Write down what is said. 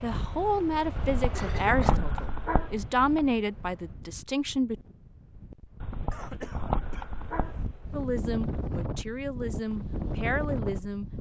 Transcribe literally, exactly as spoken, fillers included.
The whole metaphysics of Aristotle is dominated by the distinction between naturalism, materialism, parallelism,